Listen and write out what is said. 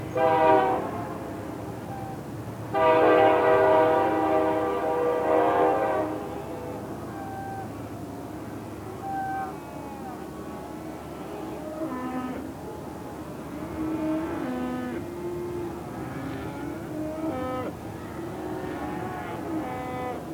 (no speech)